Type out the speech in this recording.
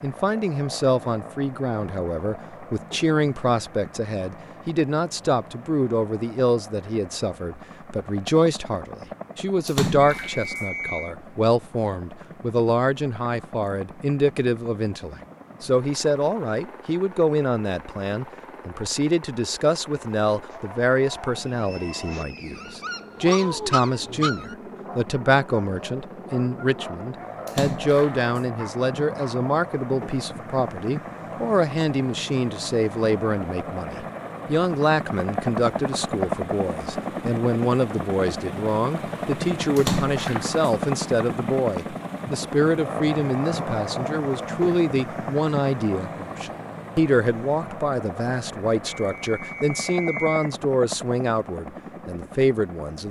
In finding himself on free ground, however, with cheering prospects ahead, he did not stop to brood over the ills that he had suffered, but rejoiced heartily. She was of a dark chestnut color, well-formed, with a large and high forehead, indicative of intellect. So he said all right, he would go in on that plan, and proceeded to discuss with Nell the various personalities he might use. James Thomas, Jr., the tobacco merchant in Richmond, had Joe down in his ledger as a marketable piece of property or a handy machine to save labor and make money. Young Lackman conducted a school for boys, and when one of the boys did wrong, the teacher would punish himself instead of the boy. The spirit of freedom in this passenger was truly the one idea option. Peter had walked by the vast white structure, then seen the bronze doors swing outward, and the favored ones of